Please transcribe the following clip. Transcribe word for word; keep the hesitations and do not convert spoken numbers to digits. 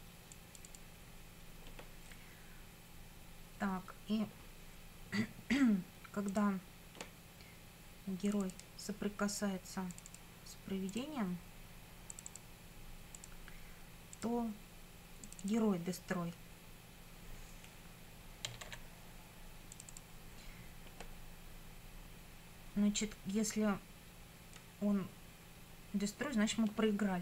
Так, и когда герой соприкасается с привидением, то герой дестрой. Значит, если он дестрой, значит мы проиграли.